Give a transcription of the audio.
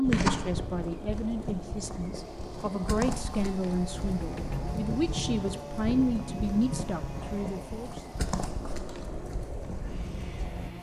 distressed by the evident existence of a great scandal and swindle, with which she was plainly to be mixed up through the force.